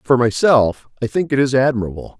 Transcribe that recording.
For myself, I think it is admirable.